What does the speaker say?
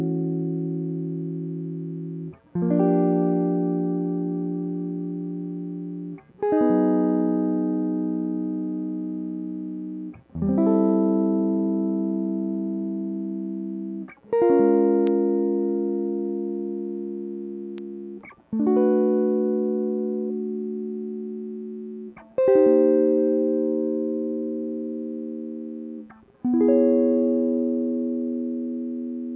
(no speech)